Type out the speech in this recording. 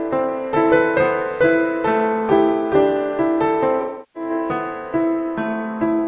(no speech)